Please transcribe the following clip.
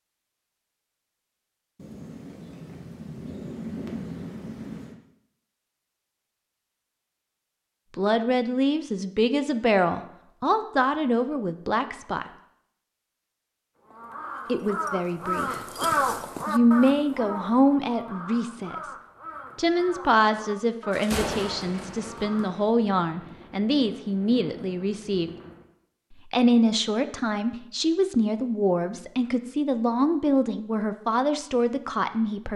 Blood red leaves as big as a barrel, all dotted over with black spots. It was very brief. You may go home at recess. Timmons paused as if for invitations to spin the whole yarn, and these he immediately received. And in a short time she was near the wharves and could see the long building where her father stored the cotton he